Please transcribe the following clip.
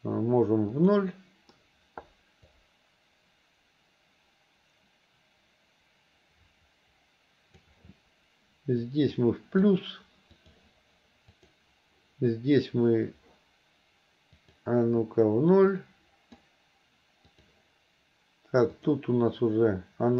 Можем в 0. Здесь мы в плюс. Здесь мы, ну-ка, в 0. Так, тут у нас уже